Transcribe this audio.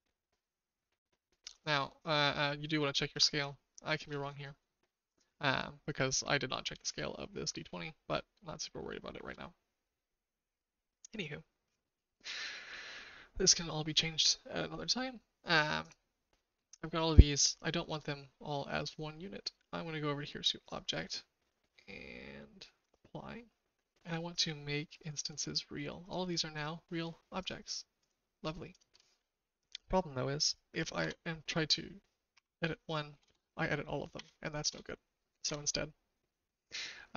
Now, you do want to check your scale. I can be wrong here, because I did not check the scale of this D20, but I'm not super worried about it right now. Anywho, this can all be changed at another time. I've got all of these. I don't want them all as one unit. I'm going to go over here to Object and Apply, and I want to make instances real. All of these are now real objects. Lovely. Problem though is, if I try to edit one, I edit all of them, and that's no good. So instead,